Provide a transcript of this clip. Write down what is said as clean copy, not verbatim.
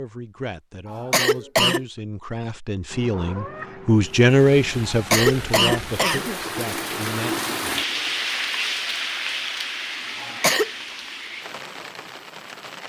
of regret that all those brothers in craft and feeling, whose generations have learned to walk the footsteps in that